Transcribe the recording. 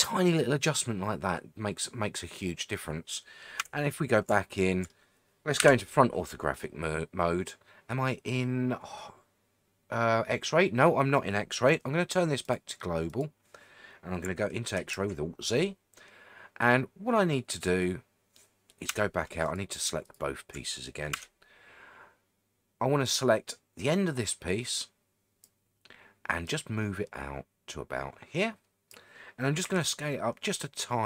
tiny little adjustment like that makes a huge difference. And if we go back in, let's go into front orthographic mode. Am I in X-ray? No, I'm not in X-ray. I'm going to turn this back to global, and I'm going to go into X-ray with Alt-Z. And what I need to do is go back out. I need to select both pieces again. I want to select the end of this piece and just move it out to about here. And I'm just going to scale it up just a tiny